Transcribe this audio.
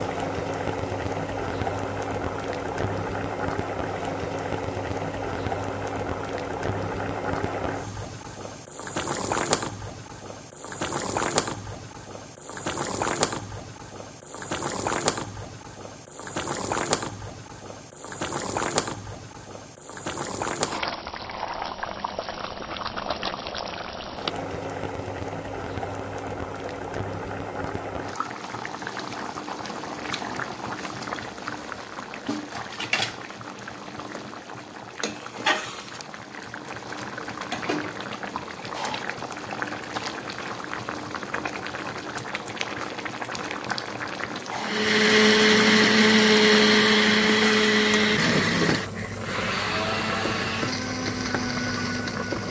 (no speech)